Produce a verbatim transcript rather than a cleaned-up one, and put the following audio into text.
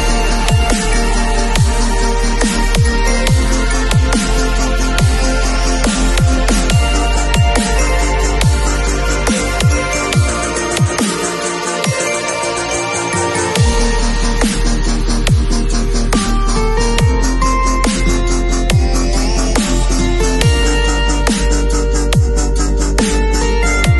(no speech)